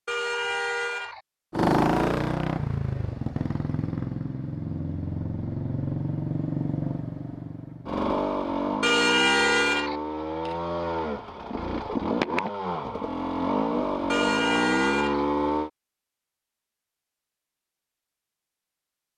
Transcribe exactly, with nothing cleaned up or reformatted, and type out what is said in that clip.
(no speech)